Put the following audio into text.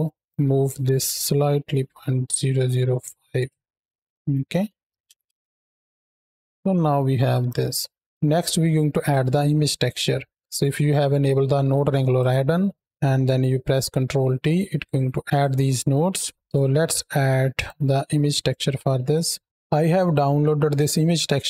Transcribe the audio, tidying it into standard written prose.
move this slightly 0.005. Okay, so now we have this. Next we're going to add the image texture. So if you have enabled the node wrangler add-on and then you press Ctrl T, it's going to add these nodes. So let's add the image texture for this. I have downloaded this image texture